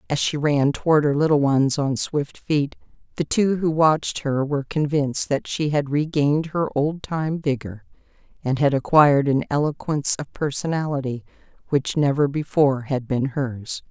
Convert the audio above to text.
as she ran toward her little ones on swift feet. The two who watched her were convinced that she had regained her old-time vigor and had acquired an eloquence of personality which never before had been hers.